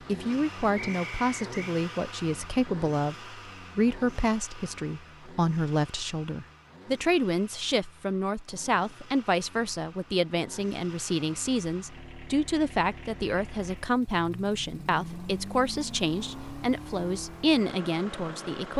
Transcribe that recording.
If you require to know positively what she is capable of, read her past history on her left shoulder. The trade winds shift from north to south and vice versa with the advancing and receding seasons due to the fact that the Earth has a compound motion. South, its course is changed and it flows in again towards the equator.